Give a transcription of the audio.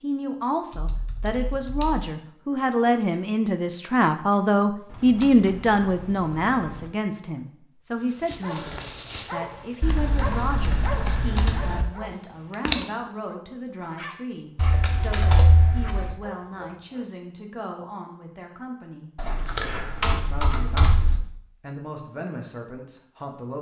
He knew also that it was Roger who had led him into this trap, although he deemed it done with no malice against him. So he said to himself that if he went with Roger he went a roundabout road to the dry tree, so that he was well nigh choosing to go on with their company. Found in the mountains, and the most venomous serpents haunt the lowlands.